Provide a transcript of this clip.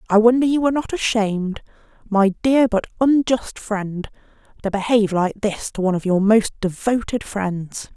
I wonder you were not ashamed, my dear but unjust friend, to behave like this to one of your most devoted friends."